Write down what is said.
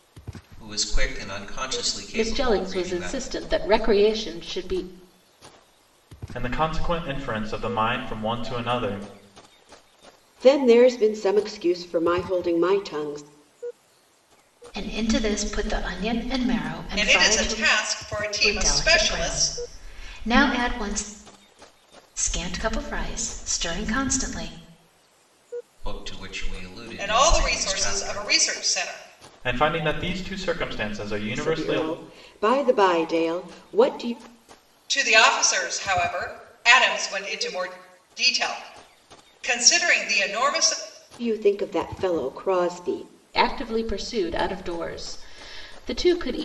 who was quick and unconsciously capable Miss Jellings was insistent that recreation should be... And the consequent inference of the mind from one to another. Then there's been some excuse for my holding my tongue. And into this put the onion and marrow and it is a task for a team of specialists. Brown. Now add 1 scant cup of rice, stirring constantly. Book to which we alluded. And all the resources of a research center. And finding that these 2 circumstances are universally... By the by, Dale, what do you... To the officers, however, Adams went into more detail. Considering the enormous... What do you think of that fellow Crosby? Actively pursued out of doors. The 2 could